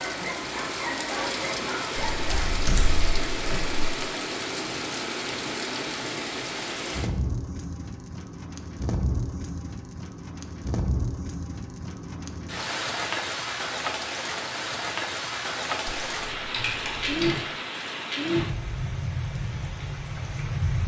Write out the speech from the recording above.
(no speech)